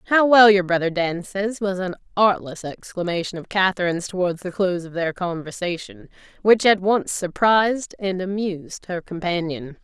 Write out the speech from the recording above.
"How well your brother dances," was an artless exclamation of Catherine's towards the close of their conversation, which at once surprised and amused her companion.